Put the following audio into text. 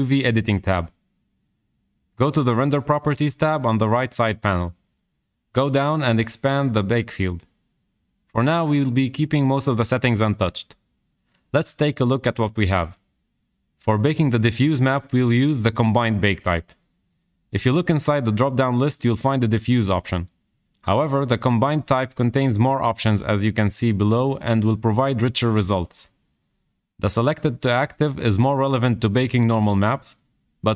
UV Editing tab. Go to the Render Properties tab on the right side panel. Go down and expand the bake field. For now, we will be keeping most of the settings untouched. Let's take a look at what we have. For baking the diffuse map, we'll use the combined bake type. If you look inside the drop-down list, you'll find the diffuse option. However, the combined type contains more options as you can see below and will provide richer results. The selected to active is more relevant to baking normal maps,